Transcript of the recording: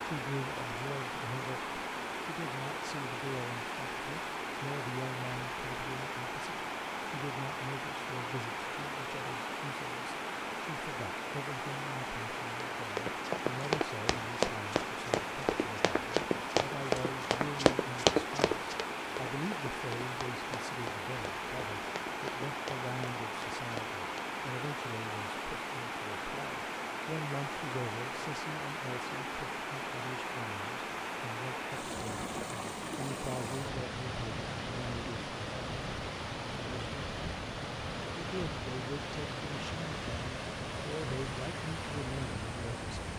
He grew absorbed in her work. He did not see the girl uncomfortably, nor the young man probably opposite. He did not notice their visits to each other's intervals. She forgot everything in the passion of the day, and never said in response to some question about her that I was really in distress. I believe the phrase was considered very clever. It went the round of society, and eventually was put into a play. When lunch was over, Sissy and Elsie took each other's arms and went upstairs. In the closet, that was taken one edition of If they did, they would take the machine from me, or they'd like me to remain in the office.